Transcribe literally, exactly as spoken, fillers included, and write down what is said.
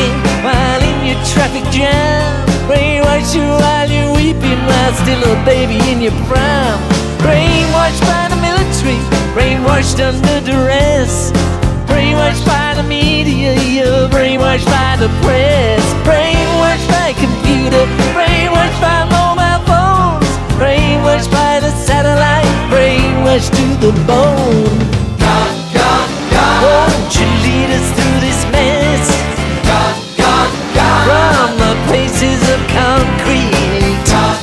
while in your traffic jam. Brainwash you while you're weeping while still a baby in your prime. Brainwashed by the military, brainwashed under duress. Brainwashed by the media, you're brainwashed by the press. Brainwashed by computer, brainwashed by mobile phones. Brainwashed by the satellite, brainwashed to the bone. God, God, God, won't you lead us through this mess? God, God, God, from the places of concrete.